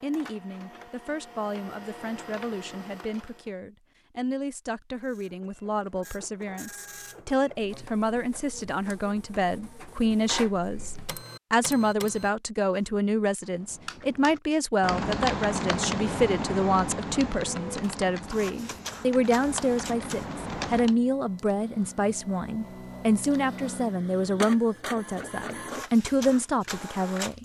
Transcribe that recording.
In the evening, the first volume of the French Revolution had been procured, and Lily stuck to her reading with laudable perseverance, till at 8 her mother insisted on her going to bed, queen as she was. As her mother was about to go into a new residence, it might be as well that that residence should be fitted to the wants of 2 persons instead of 3. They were downstairs by 6, had a meal of bread and spiced wine, and soon after 7 there was a rumble of carts outside, and 2 of them stopped at the cabaret.